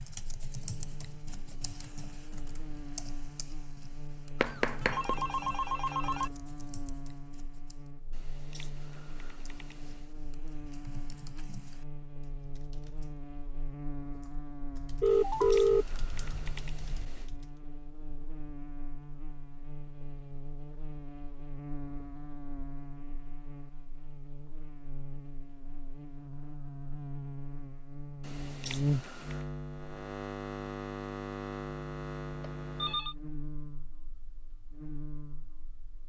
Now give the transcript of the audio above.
(no speech)